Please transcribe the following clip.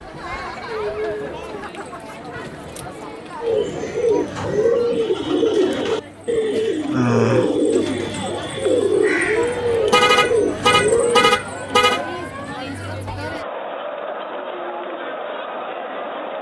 (no speech)